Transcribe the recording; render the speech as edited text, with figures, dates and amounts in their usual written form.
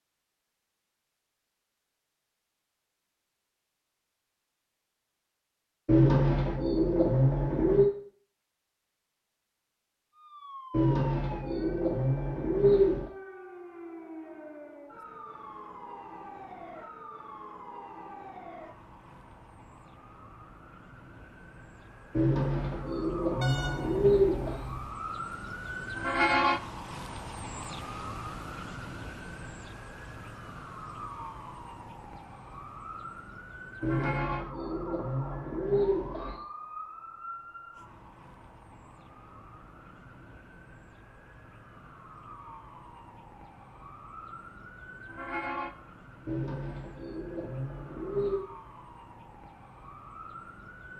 (no speech)